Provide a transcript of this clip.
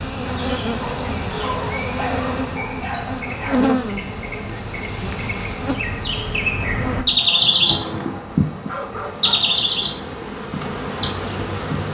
(no speech)